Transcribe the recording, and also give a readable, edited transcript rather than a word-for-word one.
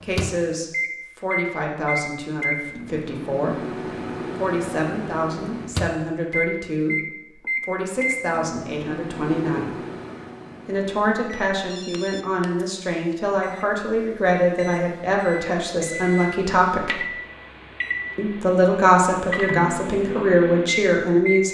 Cases 45,254, 47,732, 46,829. In a torrent of passion, he went on in this strain till I heartily regretted that I had ever touched this unlucky topic. The little gossip of your gossiping career would cheer and amuse